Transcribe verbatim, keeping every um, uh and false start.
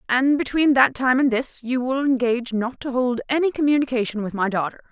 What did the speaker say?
And between that time and this, you will engage not to hold any communication with my daughter.